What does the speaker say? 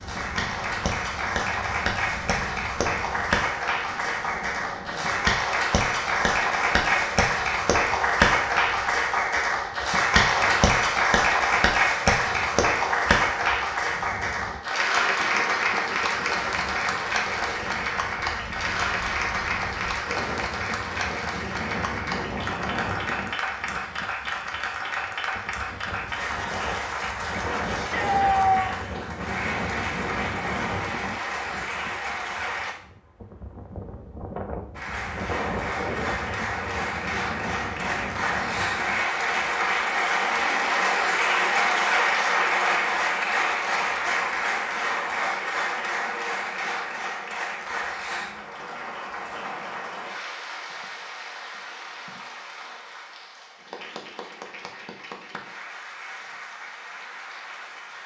(no speech)